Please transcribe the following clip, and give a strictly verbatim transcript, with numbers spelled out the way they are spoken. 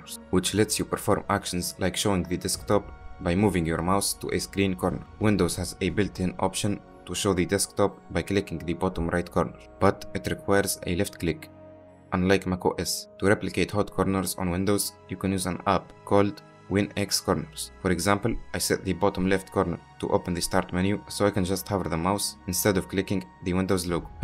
which lets you perform actions like showing the desktop by moving your mouse to a screen corner. Windows has a built-in option to show the desktop by clicking the bottom right corner, but it requires a left click, unlike macOS. To replicate hot corners on Windows, you can use an app called WinX Corners. For example, I set the bottom left corner to open the start menu, so I can just hover the mouse instead of clicking the Windows logo.